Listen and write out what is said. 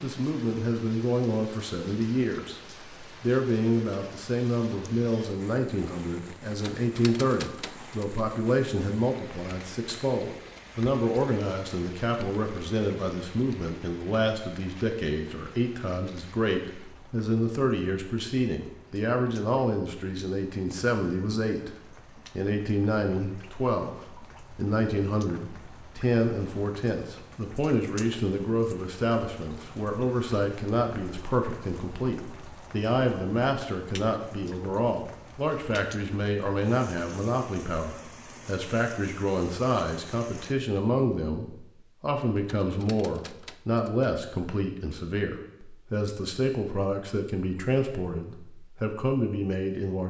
This movement has been going on for 70 years, there being about the same number of mills in 1900 as in 1830, though population had multiplied sixfold. The number organized and the capital represented by this movement in the last of these decades are 8 times as great as in the 30 years preceding. The average in all industries in 1870 was 8, in 1890, 12, in 1900, 10 4/10. The point is reached in the growth of establishments where oversight cannot be as perfect and complete. The eye of the master cannot be over all. Large factories may or may not have monopoly power. As factories grow in size, competition among them often becomes more, not less, complete and severe, as the staple products that can be transported have come to be made in large